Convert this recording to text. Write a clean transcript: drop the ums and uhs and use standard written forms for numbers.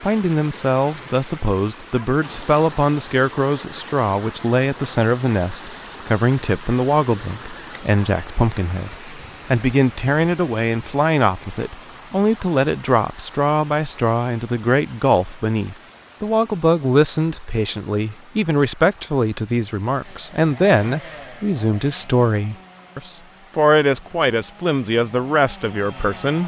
Finding themselves thus opposed, the birds fell upon the Scarecrow's straw which lay at the center of the nest, covering Tip and the Wogglebug, and Jack's Pumpkinhead, and began tearing it away and flying off with it, only to let it drop straw by straw into the great gulf beneath. The Wogglebug listened patiently, even respectfully, to these remarks, and then resumed his story. "For it is quite as flimsy as the rest of your person.